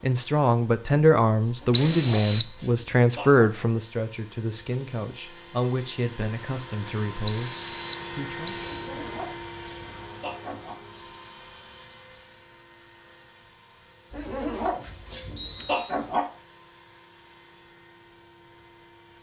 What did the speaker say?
In strong but tender arms the wounded man was transferred from the stretcher to the skin couch on which he had been accustomed to repose.